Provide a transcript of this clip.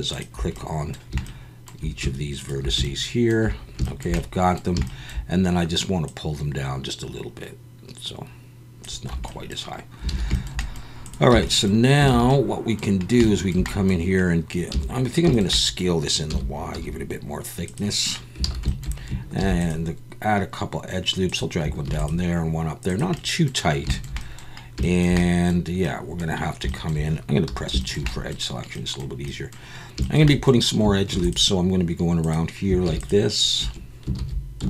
as I click on each of these vertices here. Okay, I've got them, and then I just want to pull them down just a little bit, so it's not quite as high. All right, so now what we can do is we can come in here and I think I'm going to scale this in the Y, give it a bit more thickness, and add a couple edge loops. I'll drag one down there and one up there, not too tight. And yeah, we're going to have to come in. I'm going to press 2 for edge selection. It's a little bit easier. I'm going to be putting some more edge loops, so I'm going to be going around here like this.